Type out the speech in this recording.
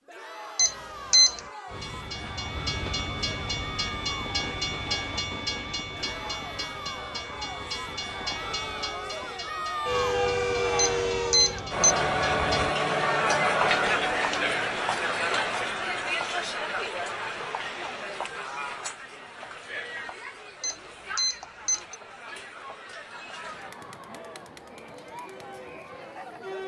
(no speech)